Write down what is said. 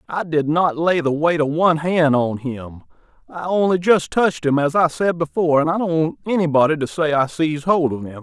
I did not lay the weight of one hand on him. I only just touched him, as I said before, and I don't want anybody to say I seized hold of him.